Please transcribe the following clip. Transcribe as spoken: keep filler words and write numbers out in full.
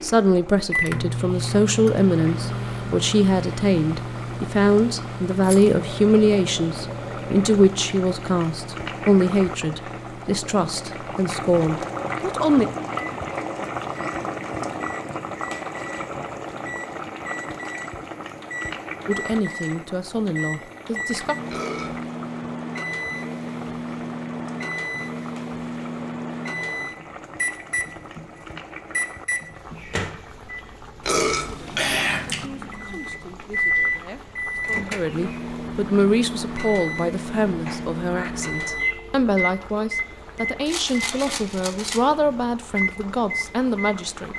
Suddenly precipitated from the social eminence which he had attained, he found in the valley of humiliations into which he was cast only hatred, distrust, and scorn. Not only would anything to a son-in-law. It's disgusting. But Maurice was appalled by the firmness of her accent. Remember likewise that the ancient philosopher was rather a bad friend of the gods and the magistrate.